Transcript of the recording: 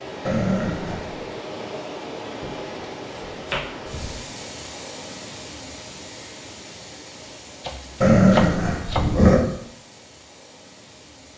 (no speech)